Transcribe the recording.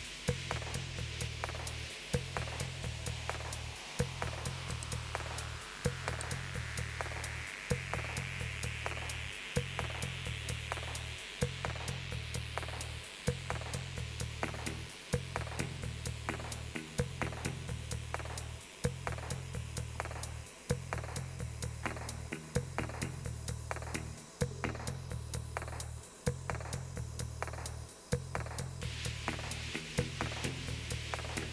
(no speech)